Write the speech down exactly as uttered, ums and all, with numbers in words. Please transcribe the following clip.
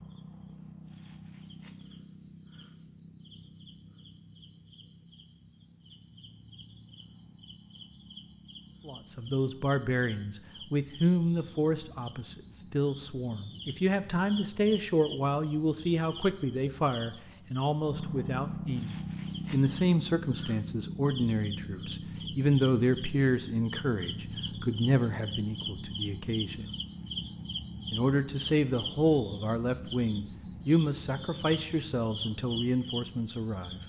Lots of those barbarians with whom the forest opposites still swarm. If you have time to stay a short while, you will see how quickly they fire, and almost without aim. In the same circumstances, ordinary troops, even though their peers in courage, could never have been equal to the occasion. In order to save the whole of our left wing, you must sacrifice yourselves until reinforcements arrive.